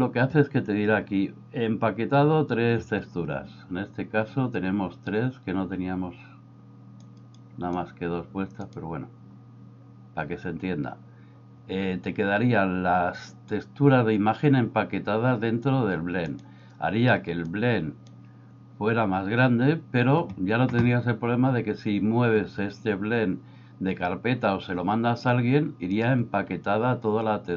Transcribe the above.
Lo que hace es que te dirá aquí, empaquetado 3 texturas. En este caso tenemos 3, que no teníamos nada más que 2 puestas, pero bueno, para que se entienda. Te quedarían las texturas de imagen empaquetadas dentro del blend. Haría que el blend fuera más grande, pero ya no tendrías el problema de que si mueves este blend de carpeta o se lo mandas a alguien, iría empaquetada toda la textura.